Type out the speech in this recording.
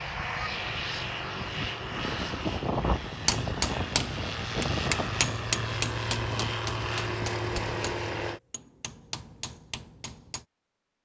(no speech)